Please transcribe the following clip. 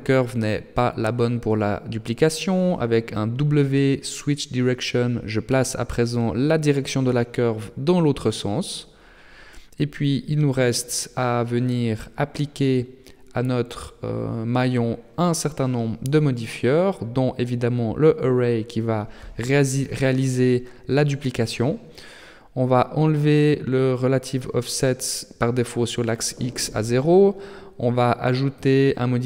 curve n'est pas la bonne pour la duplication. Avec un W switch direction, je place à présent la direction de la curve dans l'autre sens. Et puis il nous reste à venir appliquer à notre maillon un certain nombre de modifieurs, dont évidemment le array qui va réaliser la duplication. On va enlever le relative offset par défaut sur l'axe X à 0. On va ajouter un modifier